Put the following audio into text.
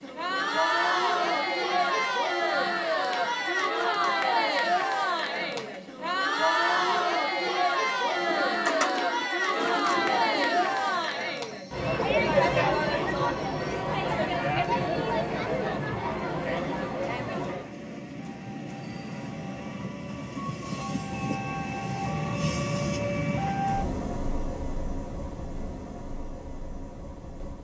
(no speech)